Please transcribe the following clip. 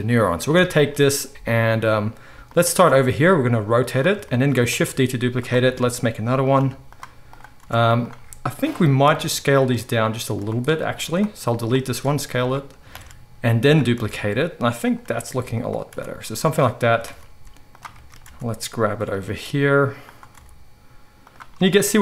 neuron. So we're going to take this and let's start over here. We're going to rotate it and then go Shift D to duplicate it. Let's make another one. I think we might just scale these down just a little bit actually. So I'll delete this one, scale it, and then duplicate it. And I think that's looking a lot better. So something like that. Let's grab it over here. You see